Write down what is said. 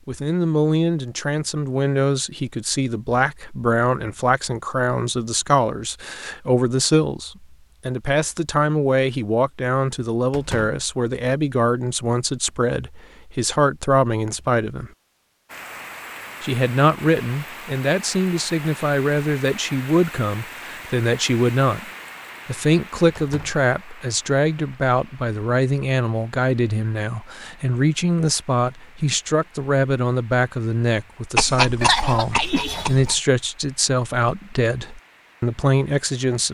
Within the mullioned and transomed windows he could see the black, brown, and flaxen crowns of the scholars over the sills. And to pass the time away he walked down to the level terrace where the Abbey gardens once had spread, his heart throbbing in spite of him. She had not written, and that seemed to signify rather that she would come than that she would not. The faint click of the trap, as dragged about by the writhing animal, guided him now, and reaching the spot, he struck the rabbit on the back of the neck with the side of his palm, and it stretched itself out dead. And the plain exigence